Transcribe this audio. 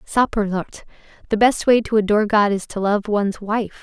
Saperlort. The best way to adore God is to love one's wife.